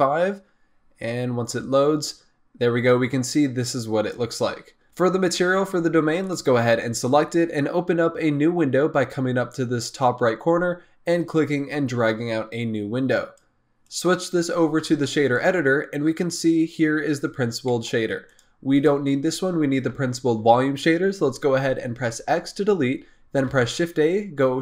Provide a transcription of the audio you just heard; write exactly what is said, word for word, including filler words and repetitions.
five. And once it loads, there we go. We can see this is what it looks like. For the material for the domain, let's go ahead and select it and open up a new window by coming up to this top right corner and clicking and dragging out a new window. Switch this over to the shader editor and we can see here is the principled shader. We don't need this one, we need the principled volume shader, so let's go ahead and press X to delete, then press Shift A, go